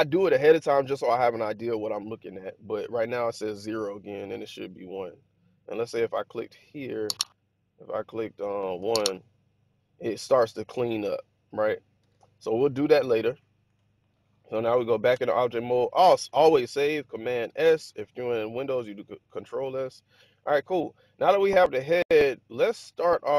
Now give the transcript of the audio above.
I do it ahead of time just so I have an idea of what I'm looking at. But right now it says 0 again, and it should be 1. And let's say if I clicked here, if I clicked 1, it starts to clean up, right? So we'll do that later. So now we go back into object mode. Always save, Command S. If you're in Windows, you do Control S. All right, cool. Now that we have the head, let's start off